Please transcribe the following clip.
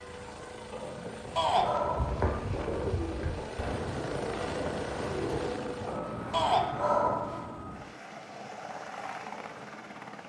(no speech)